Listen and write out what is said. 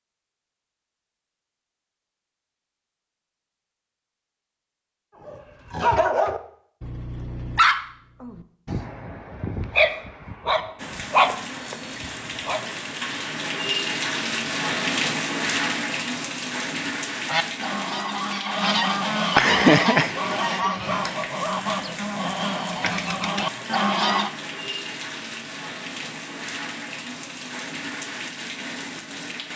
(no speech)